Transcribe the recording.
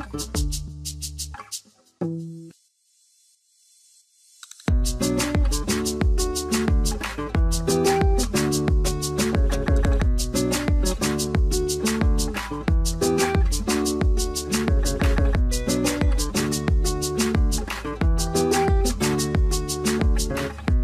(no speech)